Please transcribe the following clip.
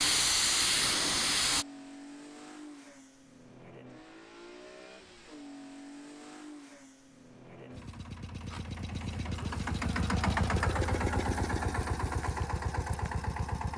(no speech)